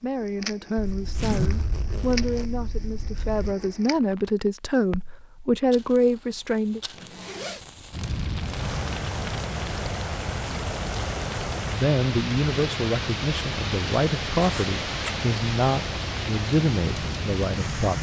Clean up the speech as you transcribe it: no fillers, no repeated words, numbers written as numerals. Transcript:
Mary in her turn was silent, wondering not at Mr. Fairbrother's manner but at his tone, which had a grave, restrained Then the universal recognition of the right of property does not legitimate the right of property.